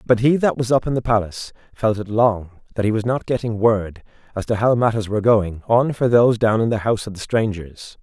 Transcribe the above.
But he that was up in the palace felt it long that he was not getting word as to how matters were going on for those down in the house of the strangers.